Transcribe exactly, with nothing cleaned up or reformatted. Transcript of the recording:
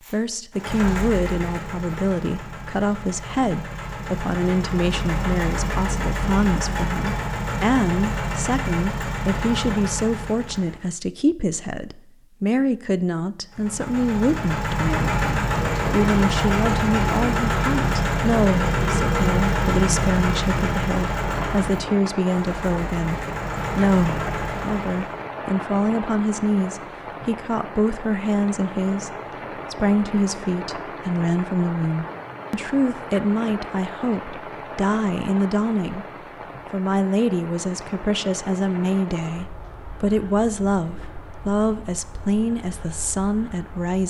First, the king would, in all probability, cut off his head upon an intimation of Mary's possible fondness for him, and, second, if he should be so fortunate as to keep his head, Mary could not, and certainly would not marry him, even if she loved him with all her heart. "No," said Mary, with a despairing shake of the head, as the tears began to flow again. "No." However, and falling upon his knees, he caught both her hands in his, sprang to his feet, and ran from the room. In truth, it might, I hoped, die in the dawning, for my lady was as capricious as a May day. But it was love, love as plain as the sun at rising.